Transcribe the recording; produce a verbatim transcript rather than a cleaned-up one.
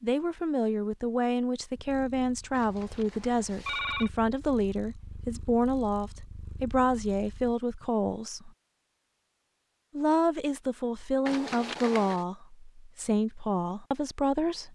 They were familiar with the way in which the caravans travel through the desert. In front of the leader is borne aloft a brazier filled with coals. Love is the fulfilling of the law. Saint Paul. Love us, brothers?